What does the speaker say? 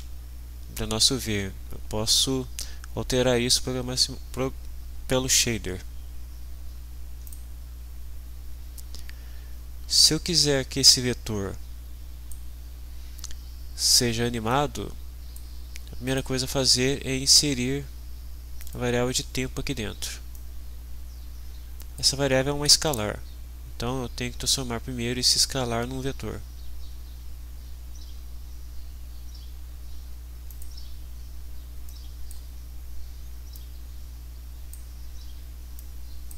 do nosso ver. Eu posso alterar isso pelo shader. Se eu quiser que esse vetor seja animado, a primeira coisa a fazer é inserir a variável de tempo aqui dentro. Essa variável é uma escalar, então eu tenho que transformar primeiro esse escalar num vetor.